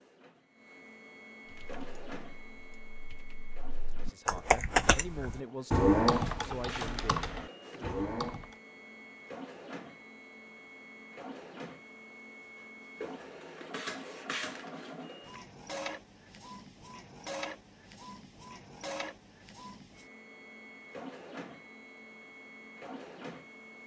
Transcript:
This is Harker, any more than it was to so I zoomed in.